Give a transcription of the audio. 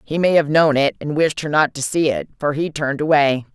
He may have known it and wished her not to see it, for he turned away.